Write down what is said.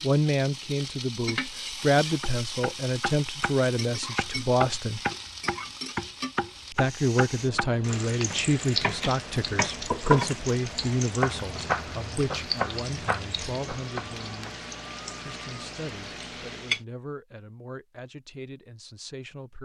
one man came to the booth, grabbed a pencil, and attempted to write a message to Boston. Factory work at this time related chiefly to stock tickers, principally the Universals, of which at one time 1,200 were studied, but it was never at a more agitated and sensational period